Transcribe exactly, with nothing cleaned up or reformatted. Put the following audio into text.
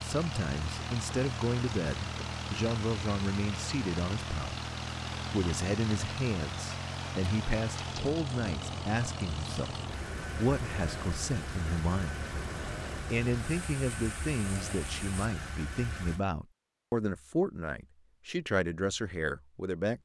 Sometimes, instead of going to bed, Jean Valjean remained seated on his pallet, with his head in his hands, and he passed whole nights asking himself, what has Cosette in her mind? And in thinking of the things that she might be thinking about. More than a fortnight, she tried to dress her hair with her back